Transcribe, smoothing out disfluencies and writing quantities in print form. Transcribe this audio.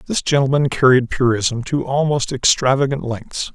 This gentleman carried purism to almost extravagant lengths.